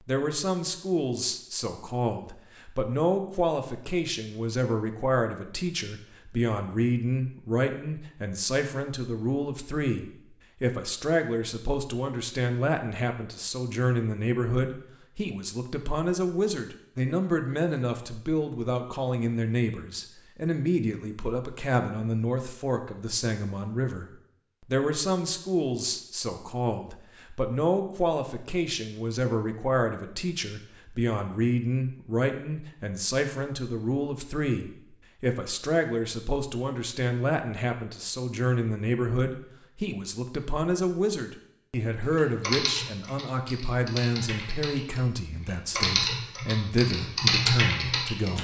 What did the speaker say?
There were some schools so called, but no qualification was ever required of a teacher beyond readin', writin', and cipherin' to the Rule of 3. If a straggler supposed to understand Latin happened to sojourn in the neighborhood, he was looked upon as a wizard. They numbered men enough to build without calling in their neighbors, and immediately put up a cabin on the North Fork of the Sangamon River. There were some schools so called, but no qualification was ever required of a teacher beyond readin', writin', and cipherin' to the Rule of 3. If a straggler supposed to understand Latin happened to sojourn in the neighborhood, he was looked upon as a wizard. He had heard of rich and unoccupied lands in Perry County in that state, and thither he determined to go.